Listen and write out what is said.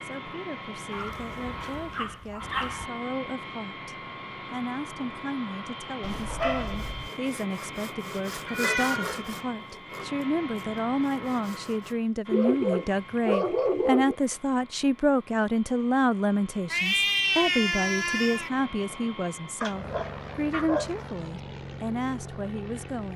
So Peter perceived that what ailed his guest was sorrow of heart, and asked him kindly to tell him his story. These unexpected words cut his daughter to the heart. She remembered that all night long she had dreamed of a newly dug grave, and at this thought she broke out into loud lamentations. Everybody, to be as happy as he was himself, greeted him cheerfully and asked where he was going.